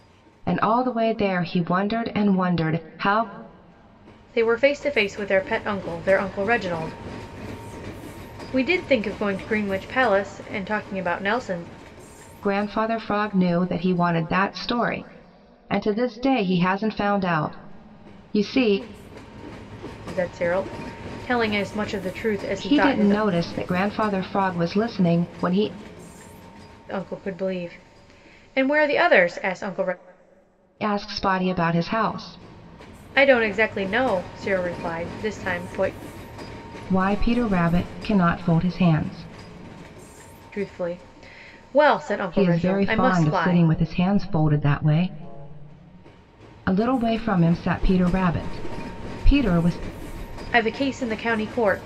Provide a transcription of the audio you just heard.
And all the way there he wondered and wondered how they were face to face with their pet uncle, their Uncle Reginald. We did think of going to Greenwich Palace and talking about Nelson. Grandfather Frog knew that he wanted that story, and to this day he hasn't found out. You see, said Cyril, telling as much of the truth as he didn't notice that Grandfather Frog was listening when he Uncle could believe. And where are the others? Asked Uncle asked Spotty about his house. I don't exactly know, Cyril replied, this time quite why Peter Rabbit cannot fold his hands. Truthfully. Well, said Uncle Reginald, he is very fond of sitting with his hands folded that way. A little way from him sat Peter Rabbit. Peter was... I've a case in the county court,